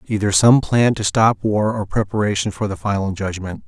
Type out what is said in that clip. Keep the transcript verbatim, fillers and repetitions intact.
either some plan to stop war or preparation for the final judgment.